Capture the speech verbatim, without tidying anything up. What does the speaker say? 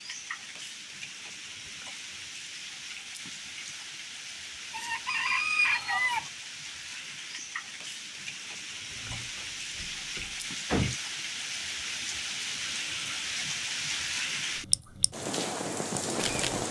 (no speech)